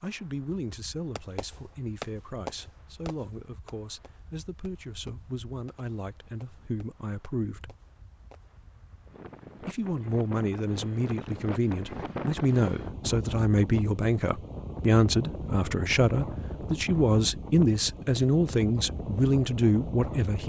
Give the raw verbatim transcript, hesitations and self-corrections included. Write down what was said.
I should be willing to sell the place for any fair price, so long, of course, as the purchaser was one I liked and of whom I approved. If you want more money than is immediately convenient, let me know, so that I may be your banker." He answered, after a shudder, that she was, in this as in all things, willing to do whatever he